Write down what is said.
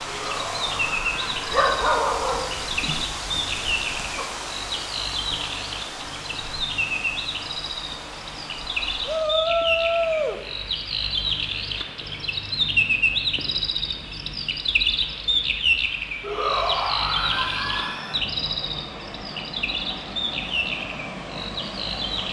(no speech)